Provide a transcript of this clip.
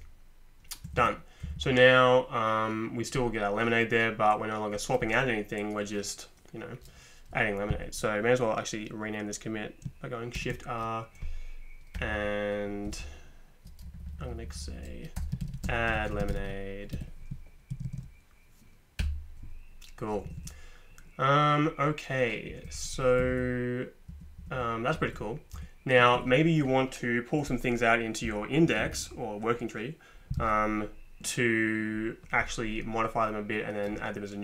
Done. So now we still get our lemonade there, but we're no longer swapping out anything. We're just, you know, adding lemonade. So may as well actually rename this commit by going Shift R, and I'm going to say add lemonade. Cool. Okay, so that's pretty cool. Now, maybe you want to pull some things out into your index or working tree to actually modify them a bit and then add them as a new